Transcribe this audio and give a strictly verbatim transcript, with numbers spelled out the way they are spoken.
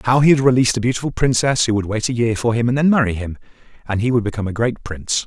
how he had released a beautiful princess who would wait a year for him and then marry him, and he would become a great prince.